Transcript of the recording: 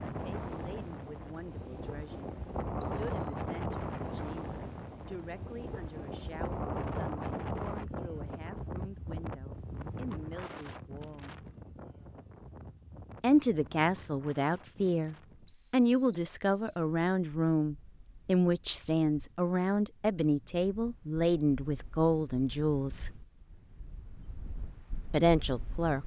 A table laden with wonderful treasures stood in the center of the chamber, directly under a shower of sunlight pouring through a half-roomed window in the mildewed wall. Enter the castle without fear, and you will discover a round room in which stands a round ebony table laden with gold and jewels. Prudential clerk